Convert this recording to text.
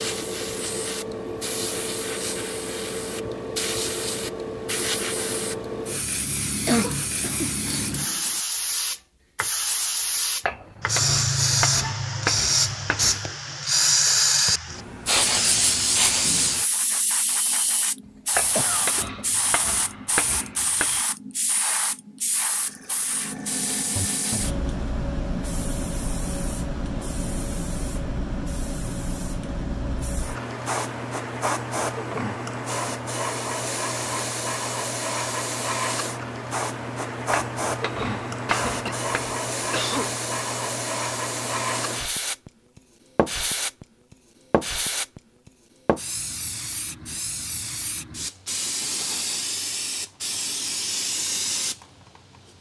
(no speech)